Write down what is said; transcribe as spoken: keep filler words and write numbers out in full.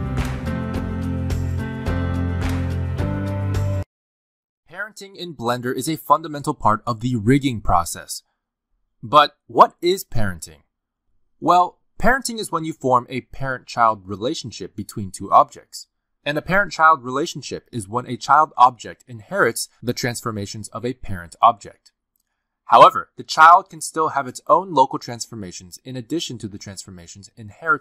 Parenting in Blender is a fundamental part of the rigging process. But what is parenting? Well, parenting is when you form a parent-child relationship between two objects. And a parent-child relationship is when a child object inherits the transformations of a parent object. However, the child can still have its own local transformations in addition to the transformations inherited